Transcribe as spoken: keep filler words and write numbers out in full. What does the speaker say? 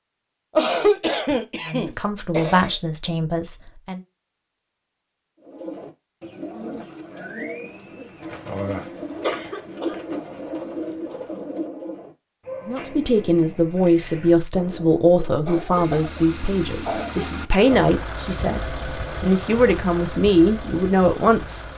and comfortable bachelor's chambers, and is not to be taken as the voice of the ostensible author who fathers these pages. "This is pay night," she said, "and if you were to come with me, you would know at once.